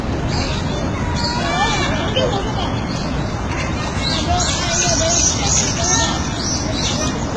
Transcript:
(no speech)